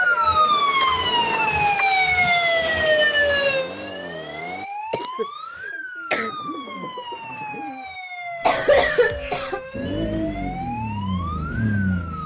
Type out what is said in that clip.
(no speech)